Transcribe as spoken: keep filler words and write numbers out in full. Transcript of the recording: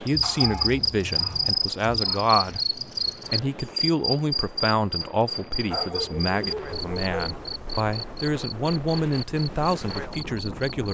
He had seen a great vision, and was as a god, and he could feel only profound and awful pity for this maggot of a man. "Why, there isn't one woman in ten thousand with features as regular